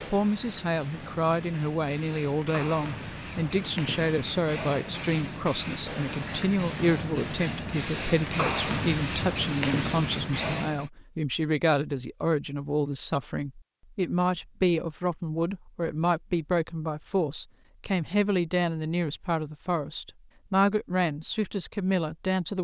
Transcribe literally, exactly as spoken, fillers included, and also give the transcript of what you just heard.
Poor Missus Hale had cried in her way nearly all day long, and Dixon showed her sorrow by extreme crossness and a continual irritable attempt to keep her petticoats from even touching the unconscious Mister Hale, whom she regarded as the origin of all this suffering. It might be of rotten wood, or it might be broken by force, came heavily down in the nearest part of the forest. Margaret ran, swift as Camilla, down to the